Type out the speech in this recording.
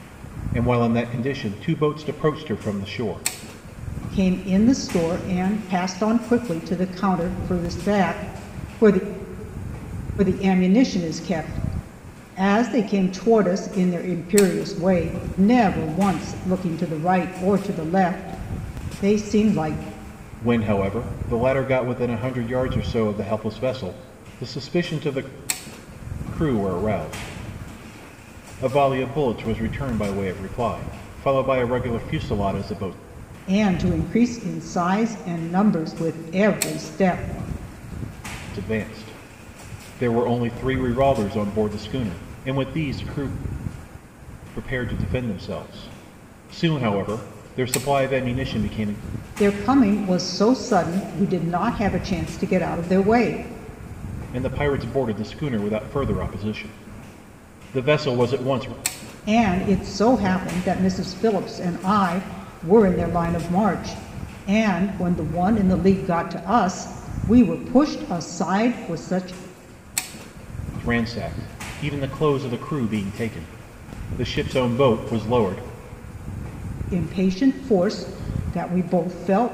And while in that condition, 2 boats approached her from the shore. Came in the store and passed on quickly to the counter furthest back where the ammunition is kept. As they came toward us in their imperious way, never once looking to the right or to the left, they seemed like... When, however, the latter got within 100 yards or so of the helpless vessel, the suspicions of the crew were aroused. A volley of bullets was returned by way of reply, followed by a regular fusillade as the boat... And to increase in size and numbers with every step. Advanced. There were only 3 revolvers on board the schooner, and with these the crew prepared to defend themselves. Soon, however, their supply of ammunition became... Their coming was so sudden we did not have a chance to get out of their way. And the pirates boarded the schooner without further opposition. The vessel was at once... And it so happened that Mrs. Phillips and I were in their line of march, and when the one in the lead got to us, we were pushed aside with such... Ransacked, even the clothes of the crew being taken. The ship's own boat was lowered. Impatient force that we both felt